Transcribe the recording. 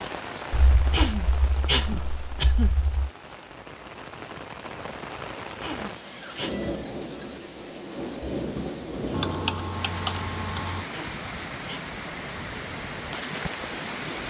(no speech)